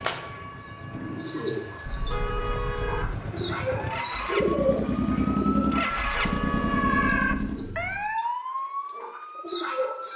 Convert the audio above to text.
(no speech)